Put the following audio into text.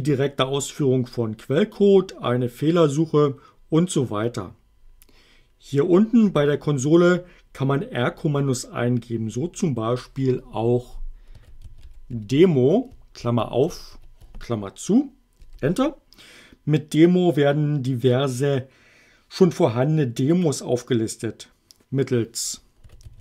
direkte Ausführung von Quellcode, eine Fehlersuche und so weiter. Hier unten bei der Konsole kann man R-Kommandos eingeben, so zum Beispiel auch Demo, Klammer auf, Klammer zu, Enter. Mit Demo werden diverse schon vorhandene Demos aufgelistet. Mittels